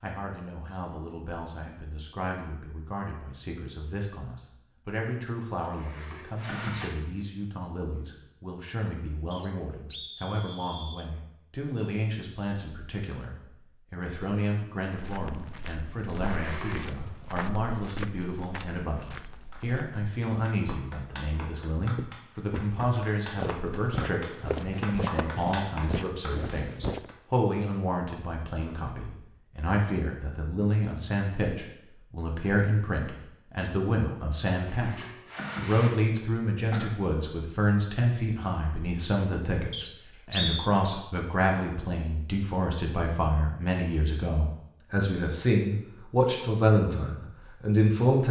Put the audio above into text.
I hardly know how the little bells I have been describing would be regarded by seekers of this class, but every true flower lover who comes to consider these Utah lilies will surely be well rewarded, however long the way. 2 liliaceous plants in particular, Erythronium grandiflorum and Fritillaria pudica, are marvelously beautiful and abundant. Here I feel uneasy about the name of this lily, for the compositors have a perverse trick of making me say all kinds of absurd things, wholly unwarranted by plain copy, and I fear that the lily of Sandpitch will appear in print as the widow of Sandpatch. The road leads through majestic woods with ferns 10 feet high beneath some of the thickets, and across a gravelly plain deforested by fire many years ago. As you have seen, watched for Valentine, and informed